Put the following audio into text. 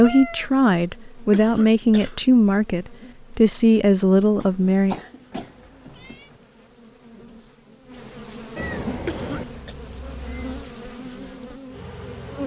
though he tried, without making it too marked, to see as little of Mary